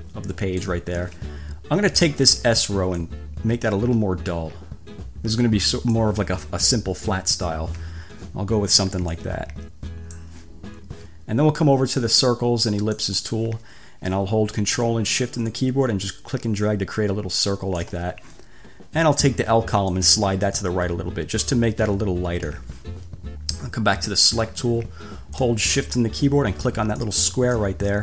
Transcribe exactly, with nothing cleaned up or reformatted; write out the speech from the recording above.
of the page right there. I'm going to take this S row and make that a little more dull. This is going to be so, more of like a, a simple flat style. I'll go with something like that. And then we'll come over to the circles and ellipses tool, and I'll hold Control and Shift in the keyboard and just click and drag to create a little circle like that. And I'll take the L column and slide that to the right a little bit, just to make that a little lighter. I'll come back to the Select tool, hold Shift in the keyboard and click on that little square right there,